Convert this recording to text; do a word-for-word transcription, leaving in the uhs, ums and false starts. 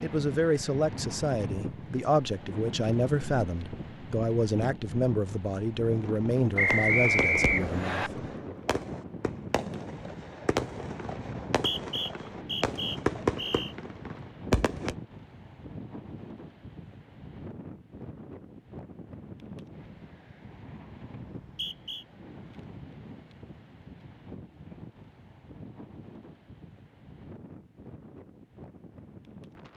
It was a very select society, the object of which I never fathomed, though I was an active member of the body during the remainder of my residence at Rivermouth.